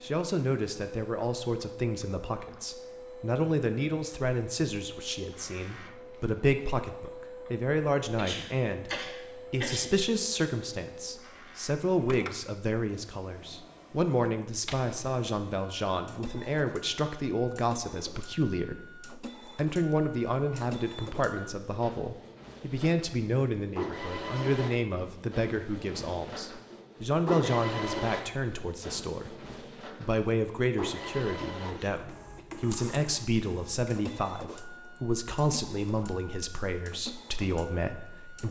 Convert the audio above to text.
She also noticed that there were all sorts of things in the pockets. Not only the needles, thread, and scissors which she had seen, but a big pocketbook, a very large knife, and, a suspicious circumstance, several wigs of various colors. One morning the spy saw Jean Valjean with an air which struck the old gossip as peculiar. Entering one of the uninhabited compartments of the hovel, he began to be known in the neighborhood under the name of the beggar who gives alms. Jean Valjean had his back turned towards the store, by way of greater security, no doubt. He was an ex-beadle of 75, who was constantly mumbling his prayers to the old man,